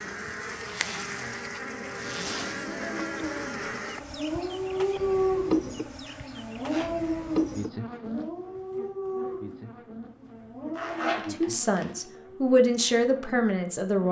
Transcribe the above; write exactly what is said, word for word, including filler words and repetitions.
Two sons, who would ensure the permanence of the